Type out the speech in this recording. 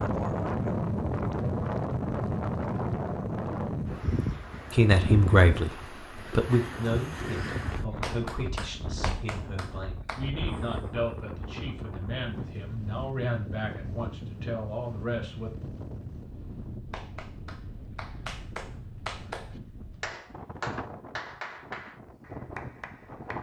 Looking at him gravely, but with no hint of coquettishness in her blame. We need not doubt that the chief of the men with him now ran back at once to tell all the rest what...